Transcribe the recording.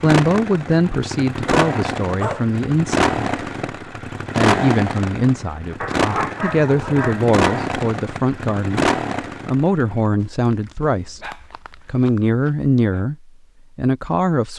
Flambeau would then proceed to tell the story from the inside, and even from the inside it was hot. Together through the laurels toward the front garden, a motor horn sounded thrice, coming nearer and nearer, and a car of